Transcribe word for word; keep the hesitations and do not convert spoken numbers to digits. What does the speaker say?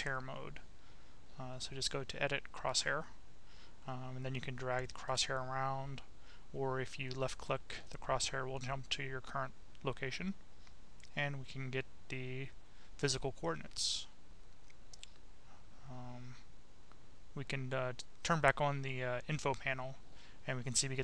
crosshair mode. Uh, so just go to Edit Crosshair, um, and then you can drag the crosshair around, or if you left click, the crosshair will jump to your current location, and we can get the physical coordinates. Um, we can uh, turn back on the uh, info panel, and we can see we get